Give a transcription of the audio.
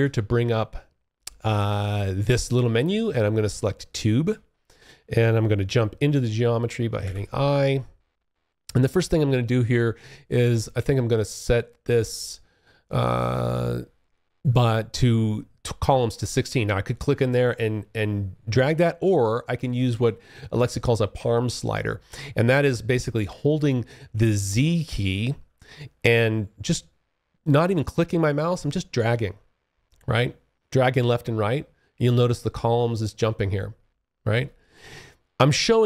to bring up this little menu, and I'm going to select tube, and I'm going to jump into the geometry by hitting I. And the first thing I'm going to do here is I think I'm going to set this to columns to 16. Now I could click in there and drag that, or I can use what Alexa calls a palm slider. And that is basically holding the Z key and just not even clicking my mouse. I'm just dragging, right? Dragging left and right. You'll notice the columns is jumping here, right? I'm showing